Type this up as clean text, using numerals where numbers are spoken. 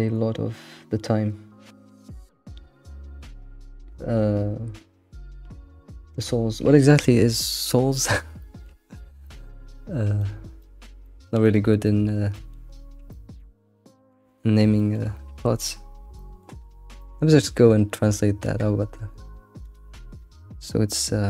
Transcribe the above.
a lot of the time. The souls. What exactly is souls? Not really good in naming thoughts. Let me just go and translate that. How about that? So it's